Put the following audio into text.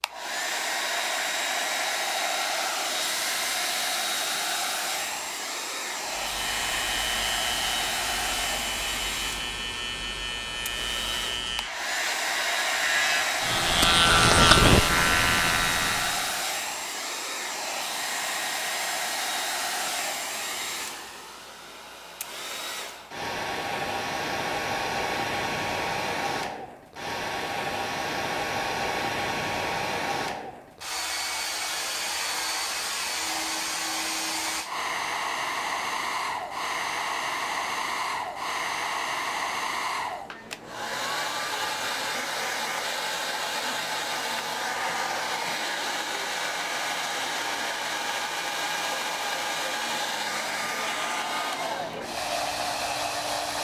(no speech)